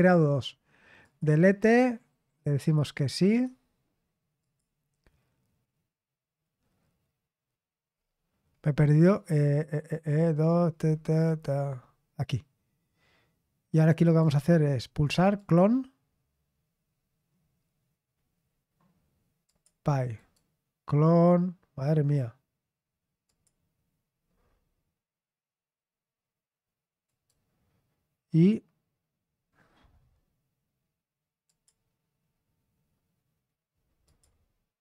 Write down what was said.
grado 2. Delete, le decimos que sí. Me he perdido. Aquí. Y ahora aquí lo que vamos a hacer es pulsar clone. Py. Clone. Madre mía. Y